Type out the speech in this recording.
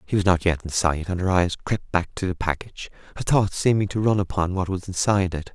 He was not yet in sight, and her eyes crept back to the package, her thoughts seeming to run upon what was inside it.